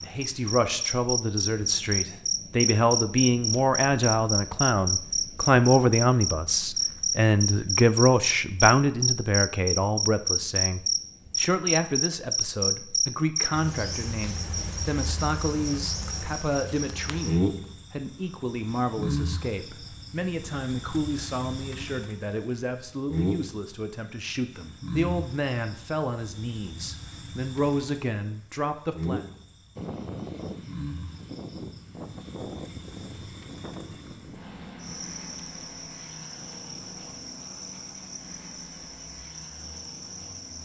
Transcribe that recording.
A hasty rush troubled the deserted street. They beheld a being more agile than a clown climb over the omnibus, and Gavroche bounded into the barricade, all breathless, saying, "Shortly after this episode, a Greek contractor named Themistocles Kapodimitrini had an equally marvelous escape. Many a time the coolies solemnly assured me that it was absolutely useless to attempt to shoot them." The old man fell on his knees, then rose again, dropped the flat.